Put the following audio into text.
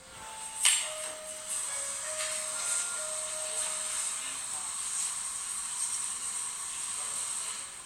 (no speech)